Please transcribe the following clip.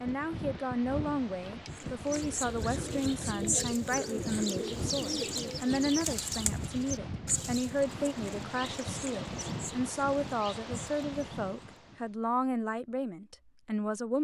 And now he had gone no long way before he saw the westering sun shine brightly from the naked sword, and then another sprang up to meet it, and he heard faintly the crash of steel, and saw withal that the third of the folk had long and light raiment, and was a woman.